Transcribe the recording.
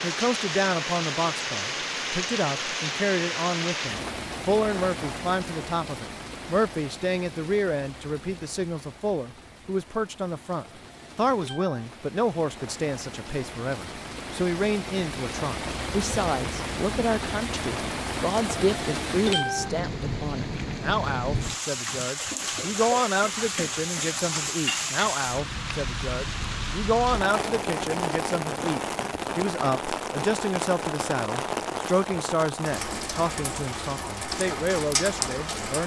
They coasted down upon the boxcar, picked it up, and carried it on with them. Fuller and Murphy climbed to the top of it, Murphy staying at the rear end to repeat the signals of Fuller, who was perched on the front. Thar was willing, but no horse could stand such a pace forever, so he reined in to a trot. Besides, look at our country. God's gift of freedom is stamped upon it. "Ow, ow," said the judge. "You go on out to the kitchen and get something to eat." "Ow, ow," said the judge. "You go on out to the kitchen and get something to eat." She was up, adjusting herself to the saddle, stroking Star's neck, talking to him softly. "State railroad yesterday.